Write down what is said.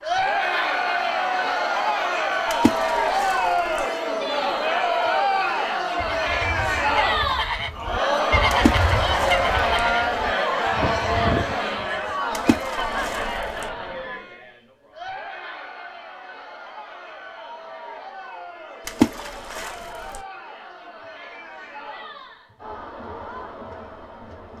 (no speech)